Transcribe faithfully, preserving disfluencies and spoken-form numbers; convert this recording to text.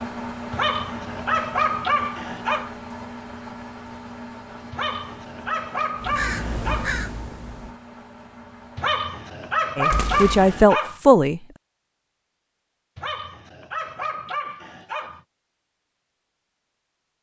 which I felt fully.